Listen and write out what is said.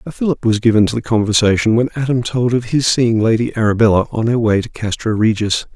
A fillip was given to the conversation when Adam told of his seeing Lady Arabella on her way to Castra Regis.